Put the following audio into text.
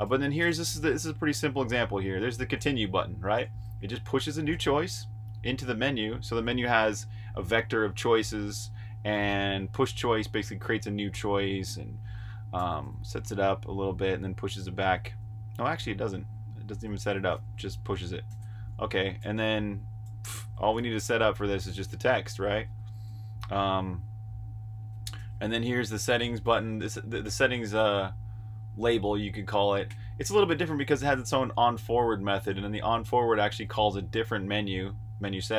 But then here's, this is a pretty simple example here. There's the continue button, right? It just pushes a new choice into the menu. So the menu has a vector of choices, and push choice basically creates a new choice and sets it up a little bit and then pushes it back. No, actually it doesn't. It doesn't even set it up, just pushes it. Okay, and then all we need to set up for this is just the text, right? And then here's the settings button. The settings label, you could call it. It's a little bit different because it has its own on forward method, and then the on forward actually calls a different menu setting.